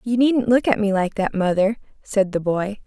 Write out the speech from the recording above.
"You needn't look at me like that, Mother," said the boy.